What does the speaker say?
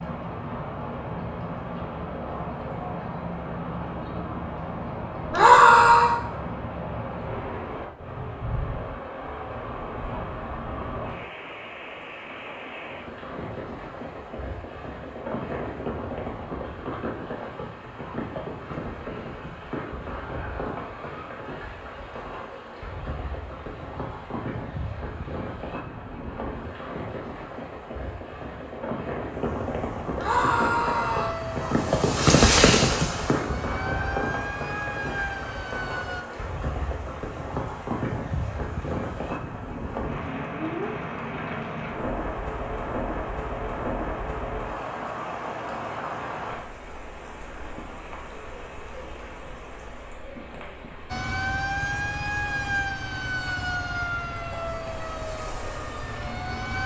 (no speech)